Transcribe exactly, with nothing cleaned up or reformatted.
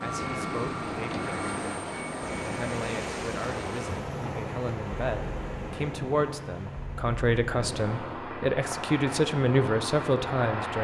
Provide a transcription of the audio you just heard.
As he spoke, the baby began. Menelaus, who had already risen, leaving Helen in bed, came towards them. Contrary to custom, it executed such a maneuver several times during